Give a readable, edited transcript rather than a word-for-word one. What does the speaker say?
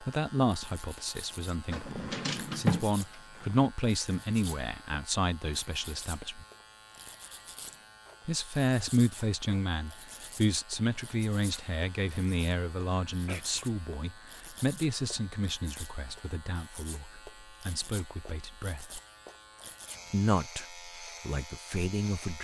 But that last hypothesis was unthinkable, since one could not place them anywhere outside those special establishments. This fair, smooth-faced young man, whose symmetrically arranged hair gave him the air of a large and neat schoolboy, met the Assistant Commissioner's request with a doubtful look, and spoke with bated breath. Not like the fading of a